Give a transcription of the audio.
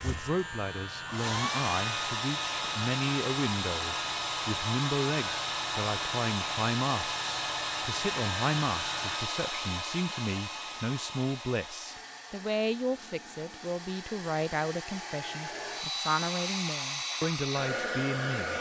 With rope ladders learn I to reach many a window. With nimble legs shall I climb high masts. To sit on high masts of perception seemed to me no small bliss. The way you'll fix it will be to write out a confession, exonerating Moore. Growing delight be in me,